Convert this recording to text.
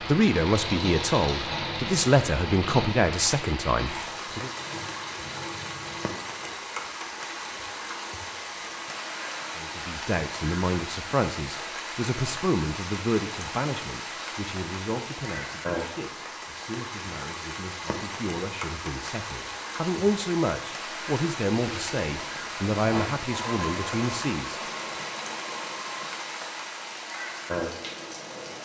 The reader must be here told that this letter had been copied out a second time. These doubts in the mind of Sir Francis was a postponement of the verdict of banishment which he had resolved to pronounce against Dick as soon as his marriage with Miss Lady Fiora should have been settled. Having owned so much, what is there more to say than that I am the happiest woman between the seas?